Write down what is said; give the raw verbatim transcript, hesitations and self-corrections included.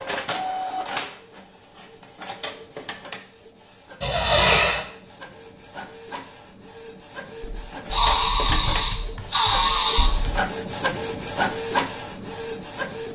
(no speech)